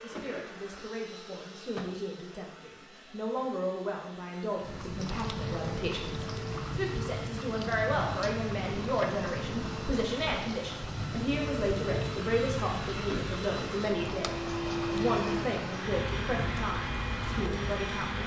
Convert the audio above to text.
The spirit of this courageous woman soon resumed its energy, no longer overwhelmed by indulgence in compassionate lamentations. 50 cents is doing very well for a young man in your generation, position and condition. And here was laid to rest the bravest heart that New York has known for many a day. As one can claim his voice at the present time, smooth brother Townsend